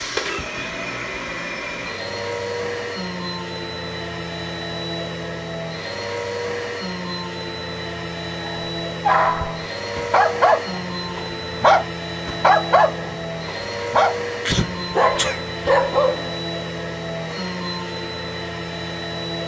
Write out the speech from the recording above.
(no speech)